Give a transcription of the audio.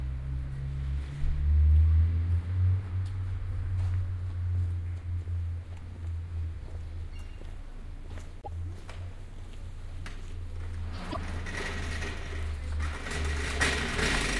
(no speech)